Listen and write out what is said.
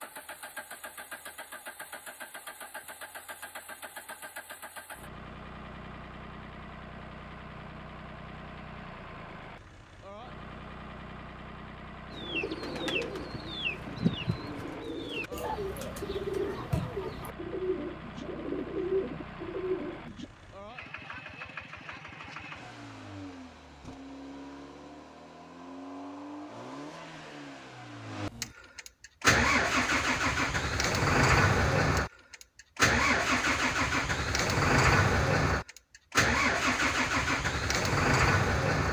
(no speech)